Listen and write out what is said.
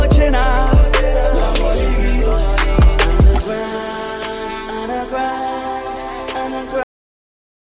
(no speech)